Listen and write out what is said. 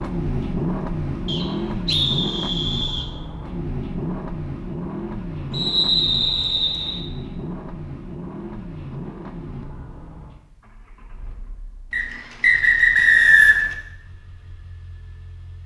(no speech)